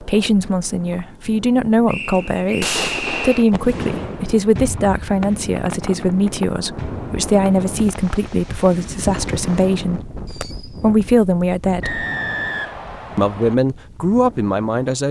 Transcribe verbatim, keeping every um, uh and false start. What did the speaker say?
Patience, Monseigneur, for you do not know what Colbert is. Study him quickly. It is with this dark financier as it is with meteors, which the eye never sees completely before the disastrous invasion. When we feel them, we are dead. Of women grew up in my mind as a